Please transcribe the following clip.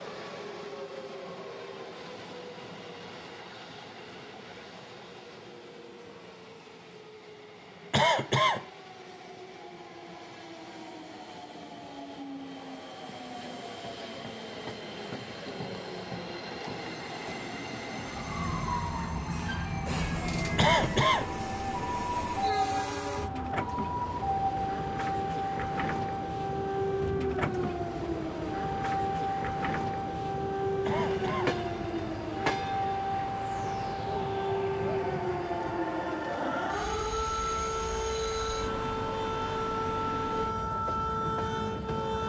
(no speech)